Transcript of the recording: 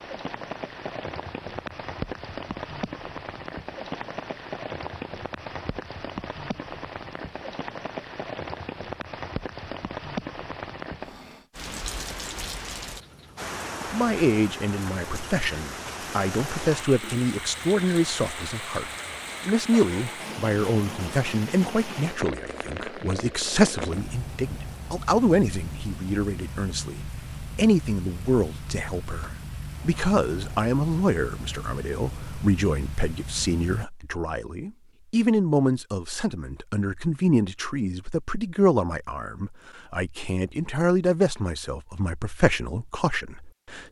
My age and in my profession, I don't profess to have any extraordinary softness of heart. Miss Neely, by her own confession, and quite naturally, I think, was excessively indignant. I'll do anything, he reiterated earnestly. Anything in the world to help her. Because I am a lawyer, Mr. Armadale, rejoined Pedgift Sr. dryly. Even in moments of sentiment under convenient trees with a pretty girl on my arm, I can't entirely divest myself of my professional caution.